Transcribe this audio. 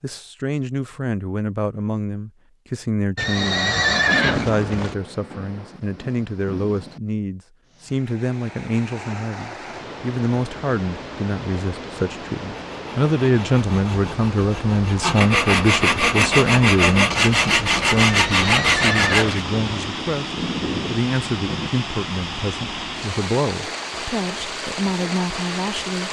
this strange new friend who went about among them, kissing their chains, sympathizing with their sufferings, and attending to their lowest needs, seemed to them like an angel from heaven. Even the most hardened did not resist such treatment. Another day a gentleman who had come to recommend his son for a bishop was so angry when Vincent explained that he would not see his way to grant his request, that he answered the impertinent peasant with a blow. Pledged, but muttered nothing rashly.